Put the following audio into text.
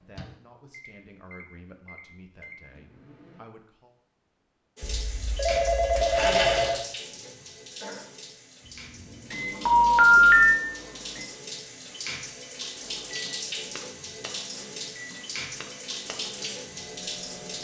that notwithstanding our agreement not to meet that day, I would call.